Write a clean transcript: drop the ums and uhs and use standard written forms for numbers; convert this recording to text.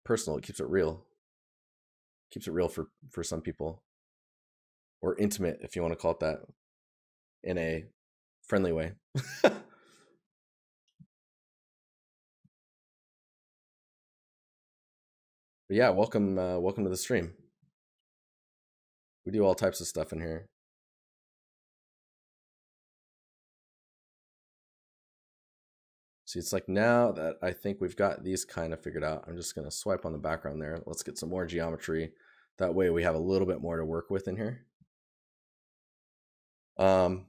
personal. It keeps it real. Keeps it real for some people, or intimate, if you want to call it that, in a friendly way. But yeah, welcome to the stream. We do all types of stuff in here. See, it's like now that I think we've got these kind of figured out, I'm just going to swipe on the background there. Let's get some more geometry. That way we have a little bit more to work with in here.